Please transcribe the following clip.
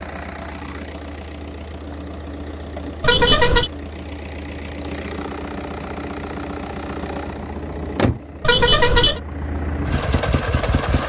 (no speech)